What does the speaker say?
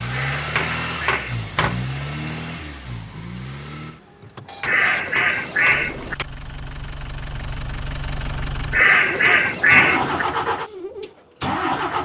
(no speech)